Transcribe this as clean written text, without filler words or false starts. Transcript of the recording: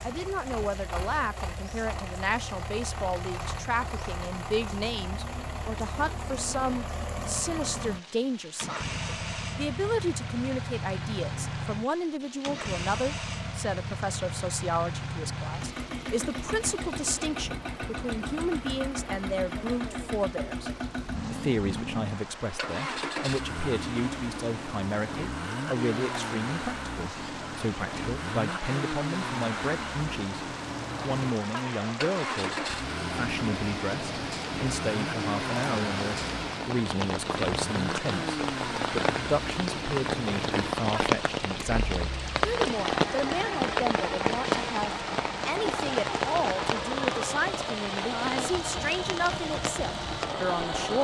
I did not know whether to laugh and compare it to the National Baseball League's trafficking in big names, or to hunt for some sinister danger sign. The ability to communicate ideas from one individual to another, said a professor of sociology to his class, is the principal distinction between human beings and their brute forebears. The theories which I have expressed there, and which appear to you to be so chimerical, are really extremely practical. So practical that I depend upon them for my bread and cheese. One morning a young girl called, fashionably dressed, and stayed for half an hour or more. The reasoning was close and intense, but the deductions appeared to me to be far-fetched and exaggerated. Furthermore, that a man like Bendel would want to have anything at all to do with the science community seems strange enough in itself. They're on the shore.